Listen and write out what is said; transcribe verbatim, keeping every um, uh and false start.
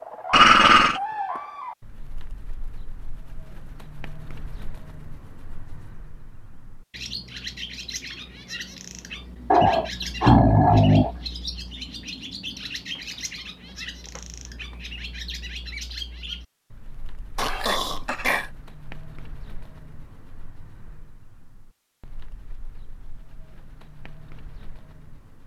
(no speech)